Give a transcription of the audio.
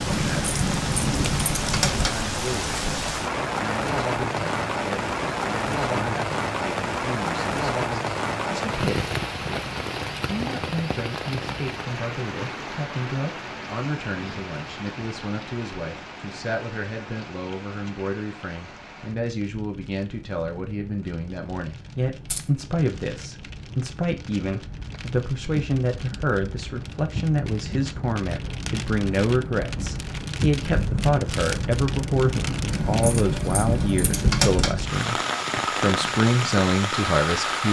On returning to lunch, Nicholas went up to his wife, who sat with her head bent low over her embroidery frame, and as usual began to tell her what he had been doing that morning. Yet, in spite of this, in spite even of the persuasion that to her this reflection that was his torment could bring no regrets, he had kept the thought of her ever before him all those wild years of filibustering. From spring sowing to harvest, he